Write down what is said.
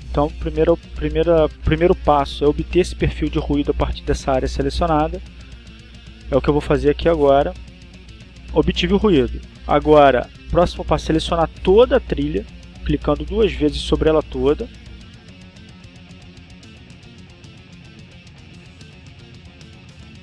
Então, primeiro passo é obter esse perfil de ruído a partir dessa área selecionada. É o que eu vou fazer aqui agora. Obtive o ruído. Agora, próximo passo é selecionar toda a trilha, clicando 2 vezes sobre ela toda.